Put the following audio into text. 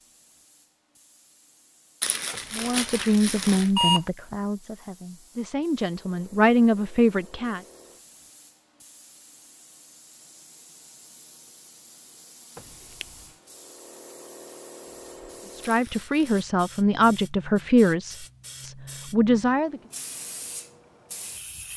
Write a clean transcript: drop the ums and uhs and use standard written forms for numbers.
More of the dreams of men than of the clouds of heaven. The same gentleman, writing of a favorite cat, strive to free herself from the object of her fears, would desire the